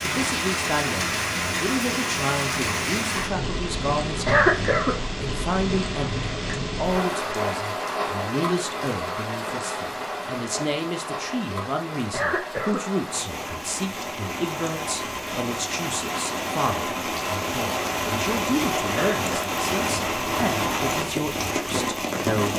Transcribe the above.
Basically standard, it is a good trying to reduce the faculty's guardance in finding everything in all its poison in the nearest earth beneath its feet. And its name is the Tree of Unreason, whose roots are conceived in ignorance, and its juices follow and pain. It is your duty to learn these lessons, and if it's your interest, though